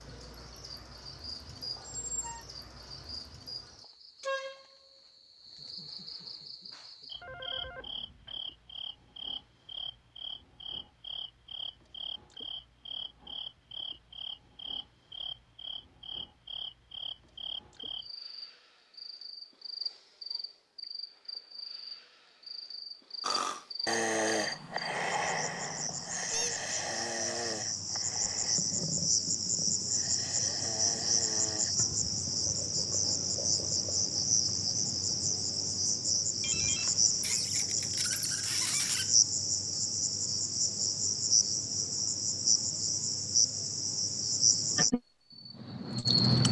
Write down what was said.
(no speech)